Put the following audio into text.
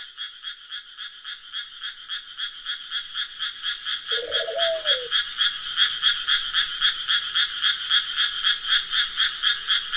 (no speech)